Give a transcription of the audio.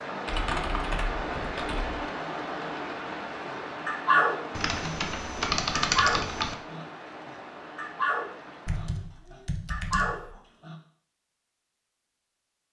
(no speech)